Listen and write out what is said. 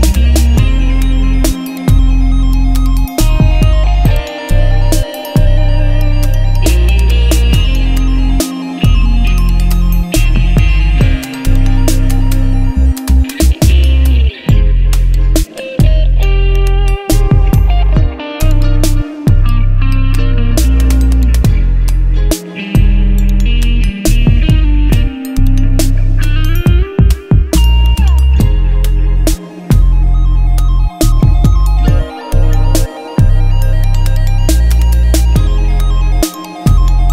(no speech)